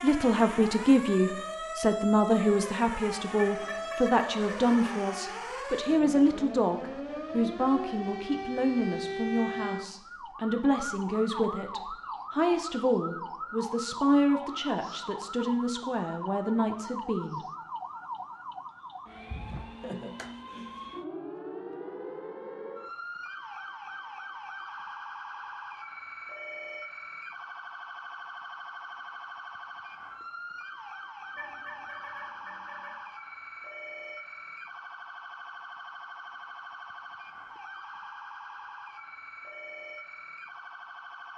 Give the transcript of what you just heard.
"Little have we to give you," said the mother, who was the happiest of all, "for that you have done for us. But here is a little dog, whose barking will keep loneliness from your house, and a blessing goes with it." Highest of all was the spire of the church that stood in the square where the knights had been.